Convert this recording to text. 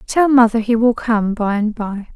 Tell mother he will come by and by.